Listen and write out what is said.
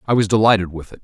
I was delighted with it.